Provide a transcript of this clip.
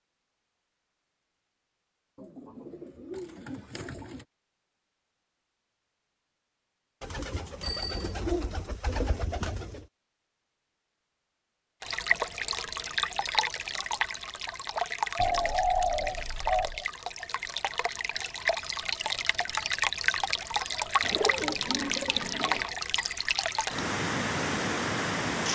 (no speech)